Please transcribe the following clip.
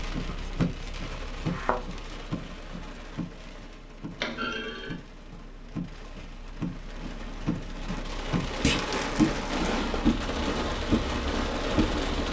(no speech)